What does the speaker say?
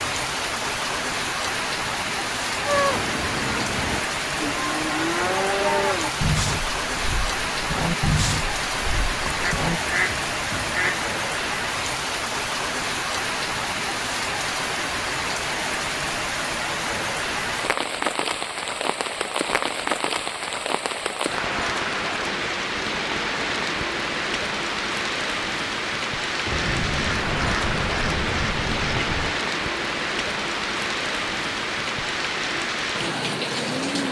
(no speech)